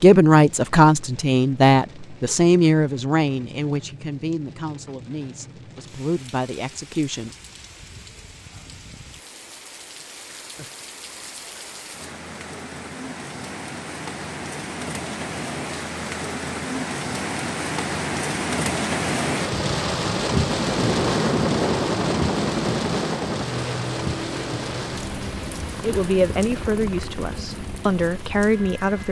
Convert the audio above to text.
Gibbon writes of Constantine that the same year of his reign in which he convened the Council of Nice was polluted by the execution It will be of any further use to us. Plunder carried me out of the